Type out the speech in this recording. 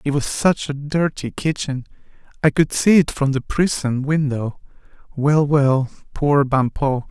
It was such a dirty kitchen. I could see it from the prison window. Well, poor Banpo.